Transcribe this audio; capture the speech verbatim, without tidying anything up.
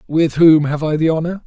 With whom have I the honor?